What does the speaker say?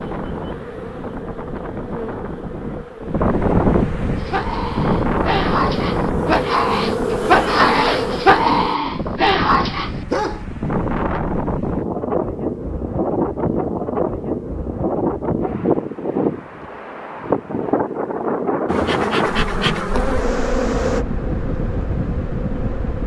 (no speech)